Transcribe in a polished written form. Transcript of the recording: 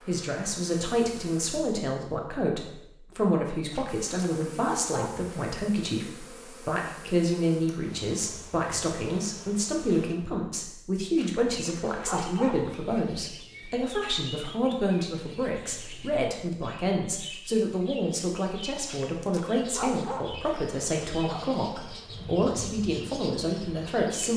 His dress was a tight-fitting swallow-tailed black coat, from one of whose pockets dangled a vast length of white handkerchief, black kerseymere knee breeches, black stockings, and stumpy-looking pumps, with huge bunches of black satin ribbon for bows. They were fashioned of hard-burned little bricks, red with black ends, so that the walls looked like a chessboard upon a great scale clock proper to say 12 o'clock. All its obedient followers opened their throats